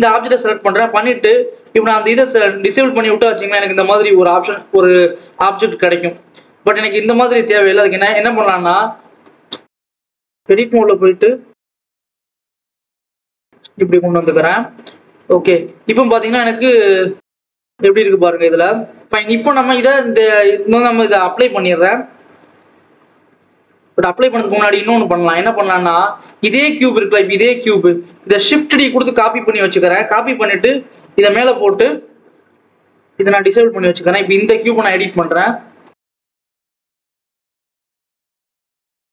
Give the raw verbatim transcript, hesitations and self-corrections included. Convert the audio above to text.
இந்த ஆப்ஜெக்டை செலக்ட் பண்ணுறேன். பண்ணிவிட்டு இப்போ நான் அந்த இதை டிசேபிள் பண்ணி விட்டு வச்சிங்கன்னா எனக்கு இந்த மாதிரி ஒரு ஆப்ஷன் ஒரு ஆப்ஜெக்ட் கிடைக்கும். பட் எனக்கு இந்த மாதிரி தேவையில்லை. அதுக்கு என்ன என்ன பண்ணலான்னா எடிட் மோடில் போயிட்டு இப்படி கொண்டு வந்துக்கிறேன். ஓகே, இப்போ பார்த்தீங்கன்னா எனக்கு எப்படி இருக்குது பாருங்கள் இதில். ஃபைன், இப்போ நம்ம இதை இந்த இன்னும் நம்ம இதை அப்ளை பண்ணிடுறேன். பட் அப்ளை பண்ணதுக்கு முன்னாடி இன்னொன்று பண்ணலாம். என்ன பண்ணலான்னா இதே கியூப் இருக்குல்ல, இப்போ இதே கியூப் இதை ஷிஃப்ட் டி கொடுத்து காப்பி பண்ணி வச்சுக்கிறேன். காப்பி பண்ணிவிட்டு இதை மேலே போட்டு இதை நான் டிசேபிள் பண்ணி வச்சுக்கிறேன். இப்போ இந்த கியூபை நான் எடிட் பண்ணுறேன்.